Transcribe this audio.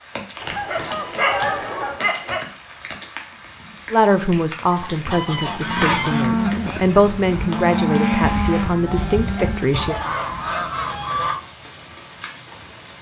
latter of whom was often present at the state dinner, and both men congratulated Patsy upon the distinct victory she had.